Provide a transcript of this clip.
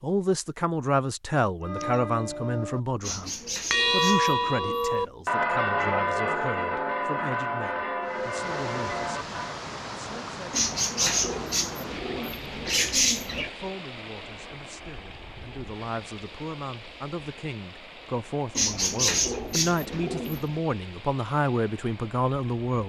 All this the camel drivers tell when the caravans come in from Bodrahan. But who shall credit tales that camel drivers have heard from aged men and stubborn mortals? Foaming waters and still, and do the lives of the poor man and of the king go forth among the worlds. And night meeteth with the morning upon the highway between Pagana and the world.